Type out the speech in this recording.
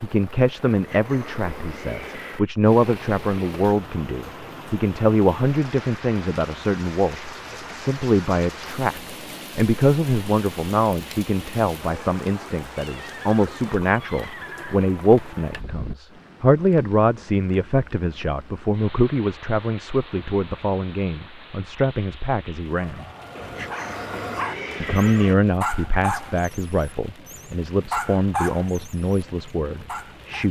He can catch them in every trap he sets, which no other trapper in the world can do. He can tell you 100 different things about a certain wolf, simply by its track. And because of his wonderful knowledge, he can tell by some instinct that is almost supernatural when a wolf night comes. Hardly had Rod seen the effect of his shot before Mokuki was traveling swiftly toward the fallen game, unstrapping his pack as he ran. Come near enough, he passed back his rifle, and his lips formed the almost noiseless word,